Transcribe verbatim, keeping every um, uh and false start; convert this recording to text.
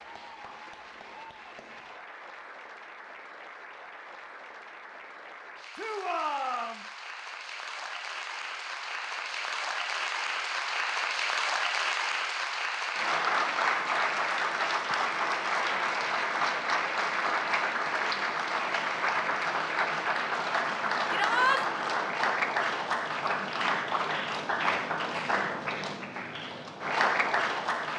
(no speech)